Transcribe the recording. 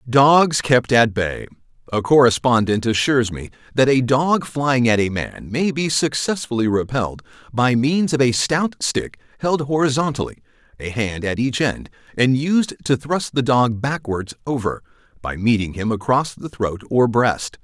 Dogs kept at bay. A correspondent assures me that a dog flying at a man may be successfully repelled by means of a stout stick held horizontally, a hand at each end, and used to thrust the dog backwards over, by meeting him across the throat or breast.